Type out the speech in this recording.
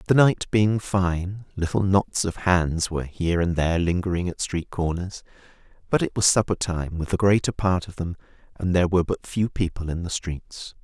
The night being fine, little knots of hands were here and there lingering at street corners, but it was supper time with the greater part of them, and there were but few people in the streets.